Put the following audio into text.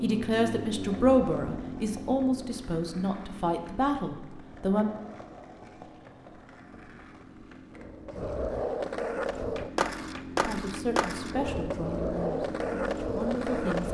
He declares that Mr. Browborough is almost disposed not to fight the battle, though I'm... under certain special drawing rooms, wonderful things